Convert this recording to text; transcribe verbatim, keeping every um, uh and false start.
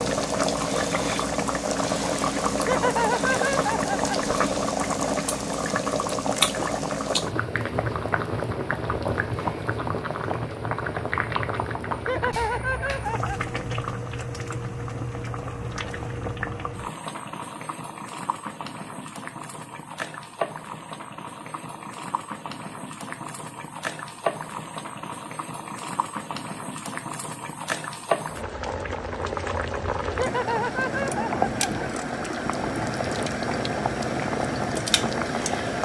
(no speech)